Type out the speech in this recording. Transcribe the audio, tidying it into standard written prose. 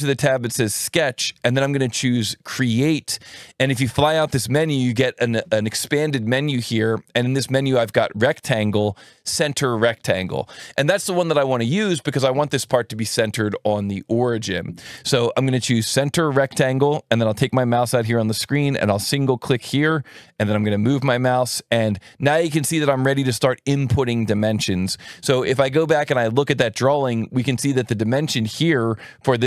to the tab that says Sketch, and then I'm going to choose Create. And if you fly out this menu, you get an expanded menu here. And in this menu, I've got Rectangle, Center Rectangle. And that's the one that I want to use because I want this part to be centered on the origin. So I'm going to choose Center Rectangle, and then I'll take my mouse out here on the screen, and I'll single click here, and then I'm going to move my mouse. And now you can see that I'm ready to start inputting dimensions. So if I go back and I look at that drawing, we can see that the dimension here for this